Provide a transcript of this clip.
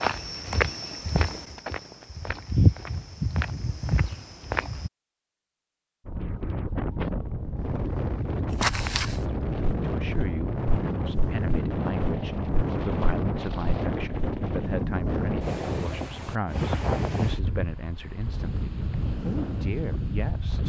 To assure you, Homer's animated language was the violence of my affection, that had time for anything but a blush of surprise. Mrs. Bennet answered instantly, "Oh dear, yes!